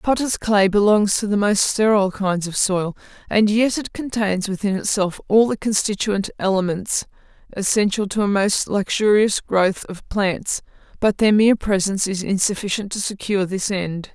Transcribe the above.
Potter's clay belongs to the most sterile kinds of soil, and yet it contains within itself all the constituent elements essential to a most luxurious growth of plants, but their mere presence is insufficient to secure this end.